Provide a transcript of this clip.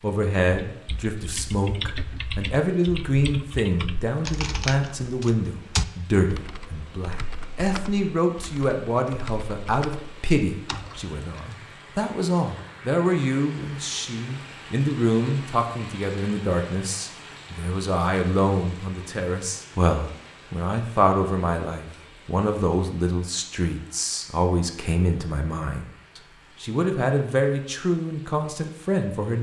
Overhead drift of smoke, and every little green thing down to the plants in the window, dirty and black. Ethne wrote to you at Wadi Halfa out of pity, she went on. That was all. There were you and she in the room talking together in the darkness. There was I alone on the terrace. Well, when I thought over my life, one of those little streets always came into my mind. She would have had a very true and constant friend for her